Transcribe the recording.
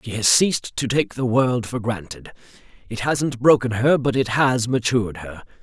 He has ceased to take the world for granted. It hasn't broken her, but it has matured her.